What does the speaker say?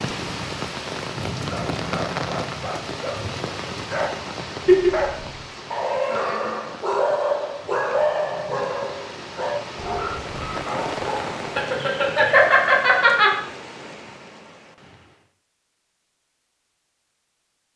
(no speech)